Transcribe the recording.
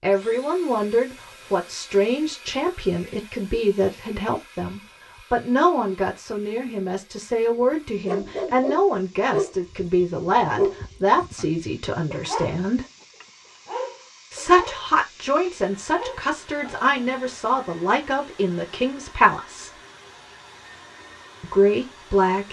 Everyone wondered what strange champion it could be that had helped them, but no one got so near him as to say a word to him, and no one guessed it could be the lad. That's easy to understand. Such hot joints and such custards I never saw the like of in the king's palace. Great black